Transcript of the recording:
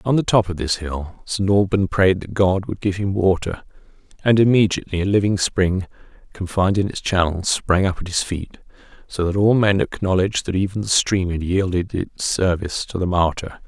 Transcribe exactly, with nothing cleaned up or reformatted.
On the top of this hill, Saint Alban prayed that God would give him water, and immediately a living spring, confined in its channel, sprang up at his feet, so that all men acknowledged that even the stream had yielded its service to the martyr,